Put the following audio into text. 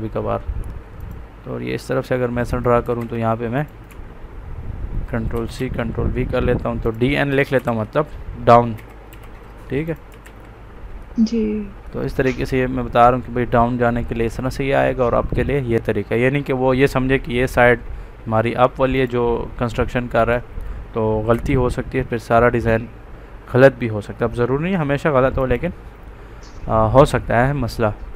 कभी कभार। तो ये इस तरफ से अगर मेथड ड्रा करूँ तो यहाँ पे मैं कंट्रोल C कंट्रोल V कर लेता हूँ, तो DN लिख लेता हूँ, मतलब डाउन। ठीक है जी। तो इस तरीके से ये मैं बता रहा हूँ कि भाई डाउन जाने के लिए इस तरह से ये आएगा और आपके लिए ये तरीका। ये नहीं कि वो ये समझे कि ये साइड हमारी अप वाली है जो कंस्ट्रक्शन कर रहा है, तो गलती हो सकती है, फिर सारा डिज़ाइन गलत भी हो सकता है। अब ज़रूरी नहीं हमेशा गलत हो, लेकिन हो सकता है मसला।